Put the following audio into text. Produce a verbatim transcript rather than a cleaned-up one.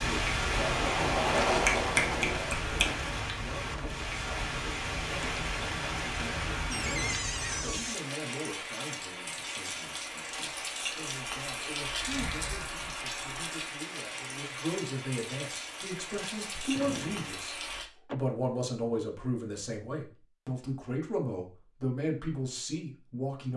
Droves as they advance. The expression, he was genius. But one mustn't always approve in the same way. Both the great Rameau, the man people see walking